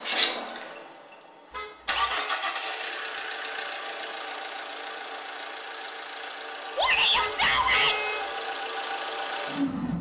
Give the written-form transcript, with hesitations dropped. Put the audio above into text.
What are you doing?